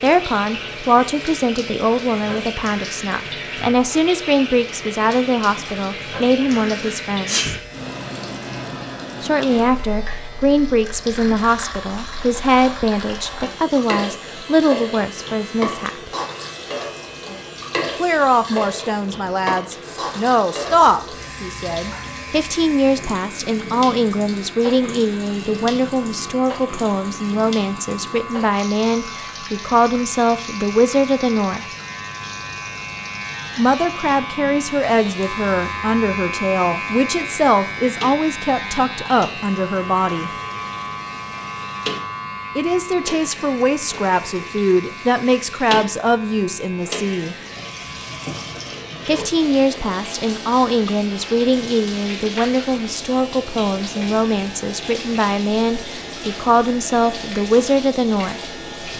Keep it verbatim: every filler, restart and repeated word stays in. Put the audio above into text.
Thereupon, Walter presented the old woman with a pound of snuff, and as soon as Green Breeks was out of the hospital, made him one of his friends. Shortly after, Green Breeks was in the hospital, his head bandaged, but otherwise little the worse for his mishap. "Clear off more stones, my lads. No, stop," he said. Fifteen years passed, and all England was reading eagerly the wonderful historical poems and romances written by a man who called himself the Wizard of the North. Mother Crab carries her eggs with her under her tail, which itself is always kept tucked up under her body. It is their taste for waste scraps of food that makes crabs of use in the sea. Fifteen years passed, and all England was reading eagerly the wonderful historical poems and romances written by a man who called himself the Wizard of the North.